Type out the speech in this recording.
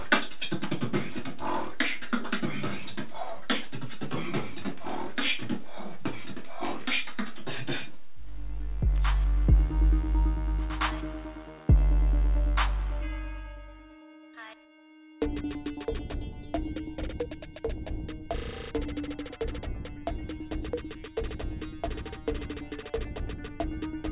(no speech)